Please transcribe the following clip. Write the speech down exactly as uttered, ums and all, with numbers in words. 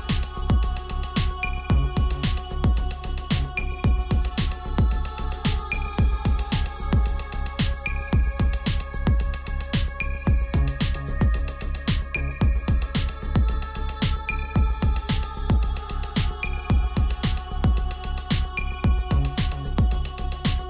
(no speech)